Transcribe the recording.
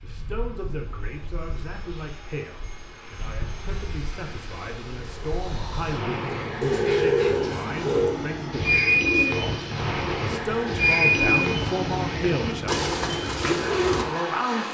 The stones of their grapes are exactly like hail, and I am perfectly satisfied that in a storm or high wind, the shaking vines or breaking twigs of the stalks, the stones fall down and form our hail showers, and then follow out